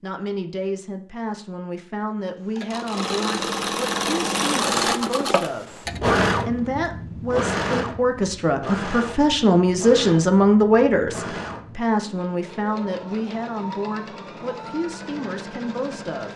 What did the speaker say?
Not many days had passed when we found that we had on board what few seamen can boast of, and that was an orchestra of professional musicians among the waiters. Passed when we found that we had on board what few steamers can boast of,